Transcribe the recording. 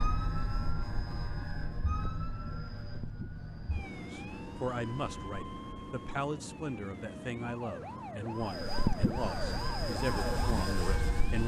For I must write it. The pallid splendor of that thing I love, and won, and lost, is ever before me, and